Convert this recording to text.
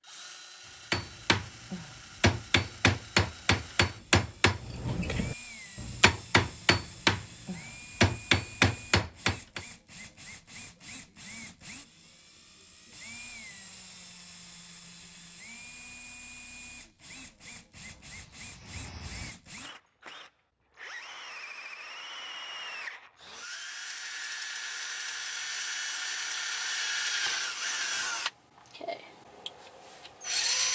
Okay. Okay.